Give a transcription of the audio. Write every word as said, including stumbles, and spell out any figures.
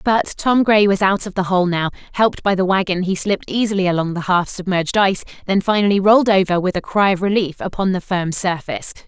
But Tom Gray was out of the hole now. Helped by the wagon, he slipped easily along the half-submerged ice, then finally rolled over with a cry of relief upon the firm surface.